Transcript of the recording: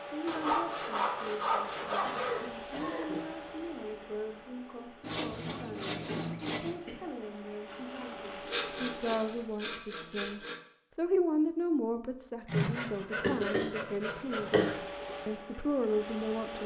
That's completely true. And parenting costs time. Take Helen, she had to travel once with Sven. So he wanted no more, but settled and built a town and became a king again. It's the pluralism they want to